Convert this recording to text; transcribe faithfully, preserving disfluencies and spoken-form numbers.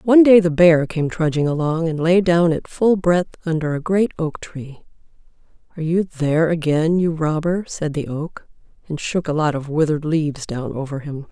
One day the bear came trudging along and lay down at full breadth under a great oak tree. "Are you there again, you robber?" said the oak, and shook a lot of withered leaves down over him.